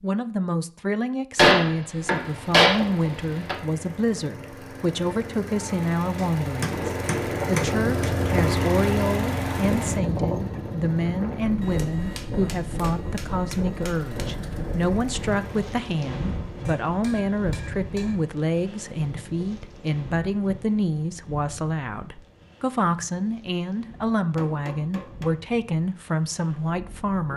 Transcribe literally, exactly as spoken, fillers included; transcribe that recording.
One of the most thrilling experiences of the following winter was a blizzard, which overtook us in our wanderings. The church has aureoled and sainted the men and women who have fought the cosmic urge. No one struck with the hand, but all manner of tripping with legs and feet and butting with the knees was allowed. Of oxen and a lumber wagon were taken from some white farmer